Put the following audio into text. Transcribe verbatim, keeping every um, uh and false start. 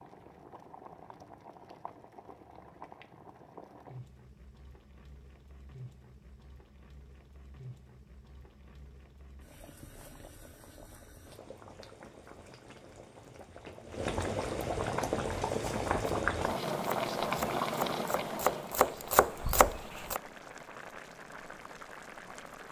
(no speech)